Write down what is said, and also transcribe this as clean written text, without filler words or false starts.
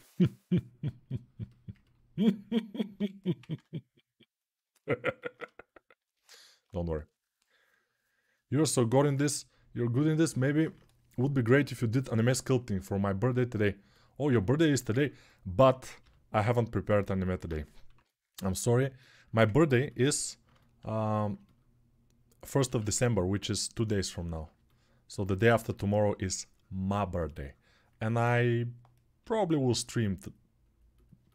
Don't worry. You're so good in this. You're good in this. Maybe it would be great if you did anime sculpting for my birthday today. Oh, your birthday is today, but I haven't prepared anime today. I'm sorry. My birthday is 1st of December, which is 2 days from now. So the day after tomorrow is my birthday. And I probably will stream